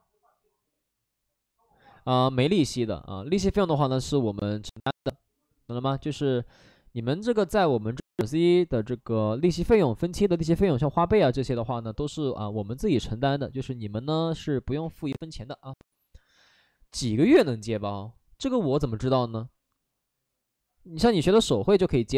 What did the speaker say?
没利息的啊，利息费用的话呢是我们承担的，懂了吗？就是你们这个在我们C 的这个利息费用、分期的利息费用，像花呗啊这些的话呢，都是我们自己承担的，就是你们呢是不用付1分钱的啊。几个月能结包？这个我怎么知道呢？你像你学的手绘就可以结